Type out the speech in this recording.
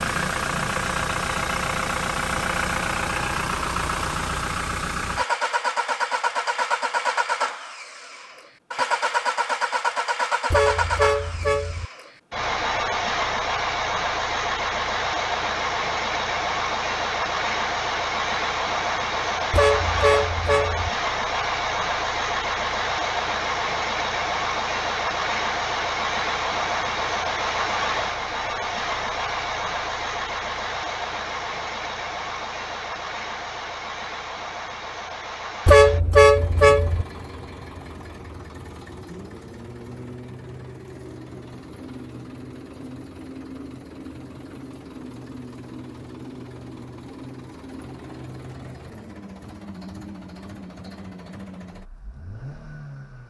(no speech)